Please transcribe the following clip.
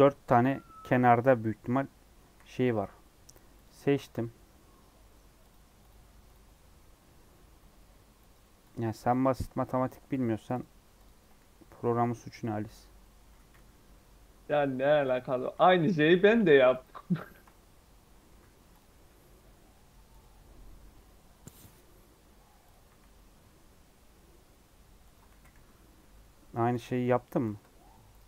4 tane kenarda büyük ihtimal şey var. Seçtim. Yani sen basit matematik bilmiyorsan programın suçu ne Alice? Yani ne alakalı? Aynı şeyi ben de yaptım. Aynı şeyi yaptın mı?